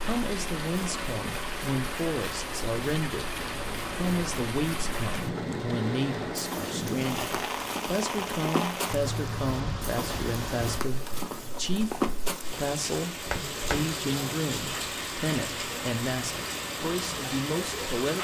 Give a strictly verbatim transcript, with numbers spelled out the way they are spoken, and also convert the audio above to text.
Come as the winds come when forests are rendered. Come as the weeds come when needles are stranded. Faster come, faster come, faster and faster. Chief, vassal, page and groom, tenant and master. Voice of the most poetic